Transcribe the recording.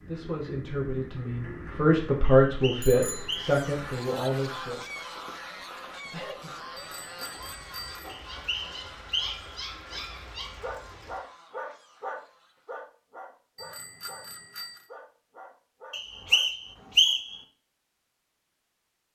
This was interpreted to mean, first, the parts will fit. Second, they will always fit.